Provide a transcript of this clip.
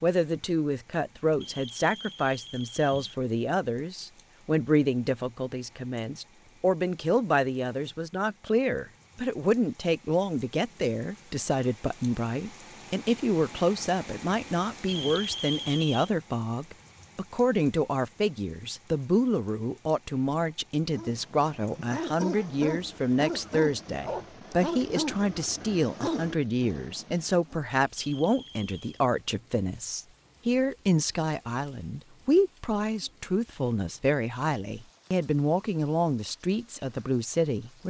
whether the two with cut throats had sacrificed themselves for the others when breathing difficulties commenced, or been killed by the others was not clear. But it wouldn't take long to get there, decided Button-Bright, and if you were close up, it might not be worse than any other fog. According to our figures, the Boolaroo ought to march into this grotto 100 years from next Thursday. But he is trying to steal 100 years, and so perhaps he won't enter the Arch of Phinis. Here in Sky Island, we prize truthfulness very highly. He had been walking along the streets of the Blue City, where